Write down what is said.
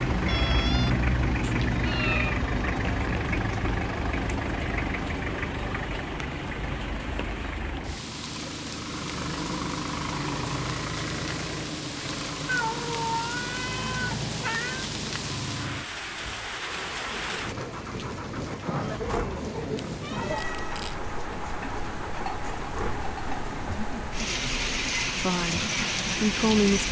Fine. You call me Miss